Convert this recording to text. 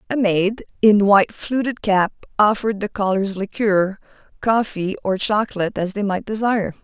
A maid in white fluted cap offered the callers liqueur, coffee, or chocolate as they might desire.